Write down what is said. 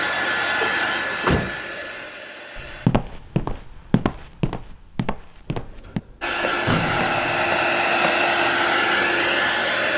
(no speech)